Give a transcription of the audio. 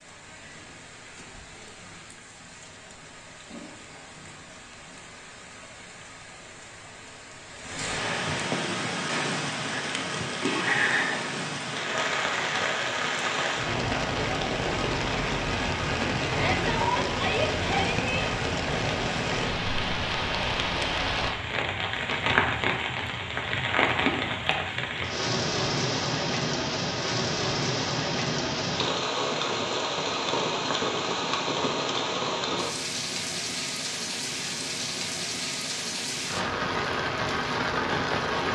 (no speech)